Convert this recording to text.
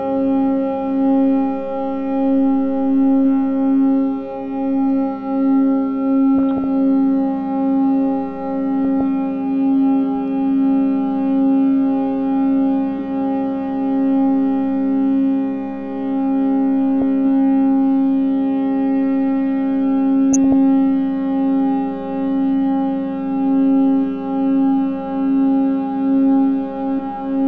(no speech)